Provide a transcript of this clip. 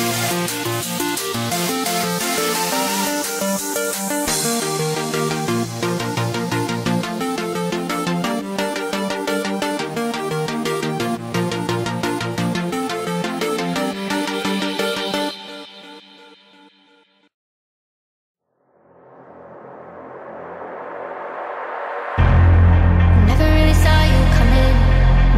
(no speech)